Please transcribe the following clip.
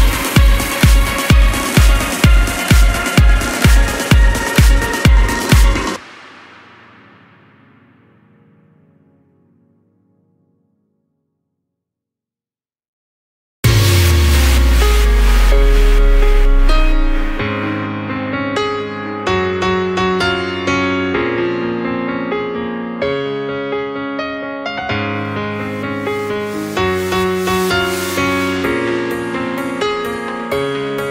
(no speech)